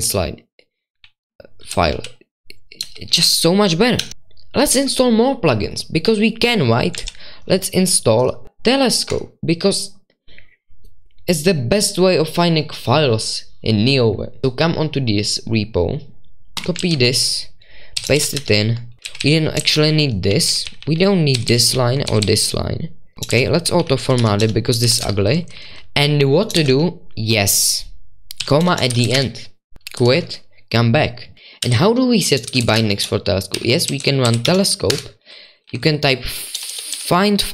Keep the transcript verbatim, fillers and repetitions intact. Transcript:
slide file. It's just so much better. Let's install more plugins because we can, right? Let's install Telescope because it's the best way of finding files in NeoWeb. So come onto this repo, copy this, paste it in. We don't actually need this. We don't need this line or this line. Okay, let's auto format it because this is ugly. And what to do? Yes, comma at the end. Quit, come back. And how do we set key bindings for Telescope? Yes, we can run Telescope. You can type find